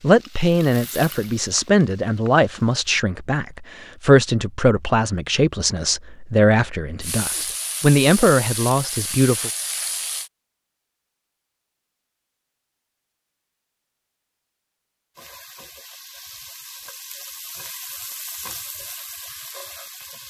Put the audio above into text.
Let pain and its effort be suspended, and life must shrink back, first into protoplasmic shapelessness, thereafter into dust. When the emperor had lost his beautiful